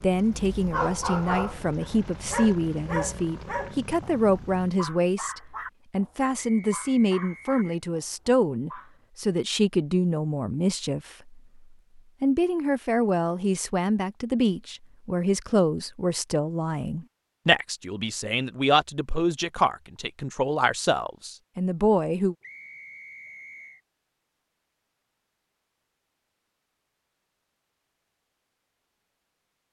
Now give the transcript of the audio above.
Then, taking a rusty knife from a heap of seaweed at his feet, he cut the rope round his waist and fastened the sea maiden firmly to a stone so that she could do no more mischief. And bidding her farewell, he swam back to the beach, where his clothes were still lying. Next, you'll be saying that we ought to depose Jekark and take control ourselves. And the boy, who